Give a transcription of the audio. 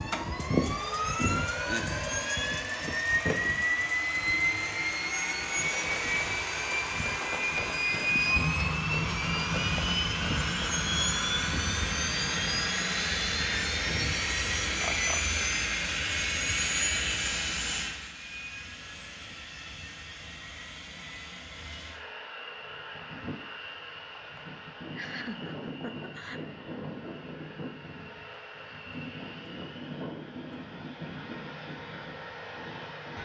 (no speech)